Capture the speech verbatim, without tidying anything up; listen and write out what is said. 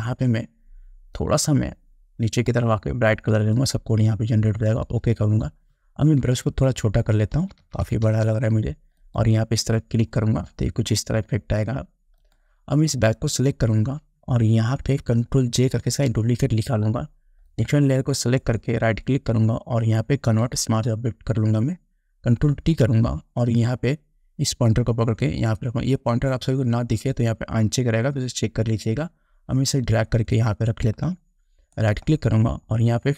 यहाँ पे मैं थोड़ा सा मैं नीचे की तरफ आके ब्राइट कलर लूँगा, सब कोड यहाँ पे जनरेट हो जाएगा, ओके करूँगा। अब मैं ब्रश को थोड़ा छोटा कर लेता हूँ, काफ़ी बड़ा लग रहा है मुझे, और यहाँ पे इस तरह क्लिक करूँगा तो कुछ इस तरह इफेक्ट आएगा। अब मैं इस बैग को सिलेक्ट करूँगा और यहाँ पे कंट्रोल जे करके साइड डुप्लीकेट निकालूंगा। डिफरेंट लेयर को सिलेक्ट करके राइट क्लिक करूँगा और यहाँ पे कन्वर्ट स्मार्ट ऑब्जेक्ट कर लूँगा। मैं कंट्रोल टी करूँगा और यहाँ पे इस पॉइंटर को पकड़ के यहाँ पे रखूँगा। ये पॉइंटर आप सभी को ना दिखे तो यहाँ पे अनचेक रहेगा, तो इसे चेक कर लीजिएगा। अब मैं इसे ड्रैग करके यहाँ पे रख लेता हूँ, राइट क्लिक करूँगा और यहाँ पे